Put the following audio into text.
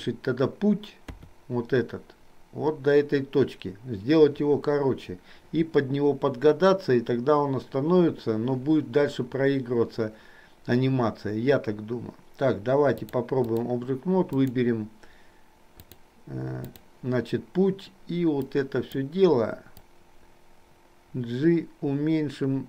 Тогда путь вот этот, вот до этой точки, сделать его короче и под него подгадаться, и тогда он остановится, но будет дальше проигрываться анимация, я так думаю. Так, давайте попробуем Object Mode, выберем значит путь, и вот это все дело G уменьшим